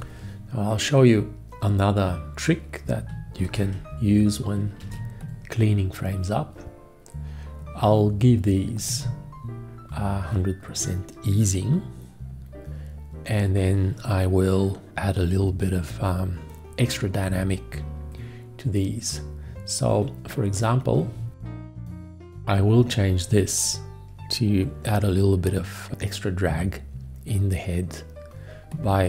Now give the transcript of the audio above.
I'll show you another trick that you can use when cleaning frames up. I'll give these 100% easing, and then I will add a little bit of extra dynamic to these. So for example, I will change this to add a little bit of extra drag in the head by